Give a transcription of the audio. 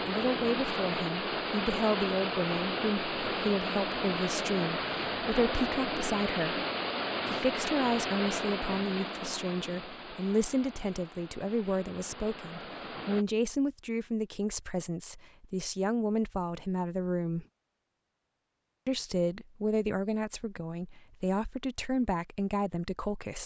A little way before him he beheld the old woman whom he had helped over the stream, with her peacock beside her. He fixed her eyes earnestly upon the youthful stranger, and listened attentively to every word that was spoken, and when Jason withdrew from the King's presence, this young woman followed him out of the room. Understood whither the Argonauts were going, they offered to turn back and guide them to Colchis.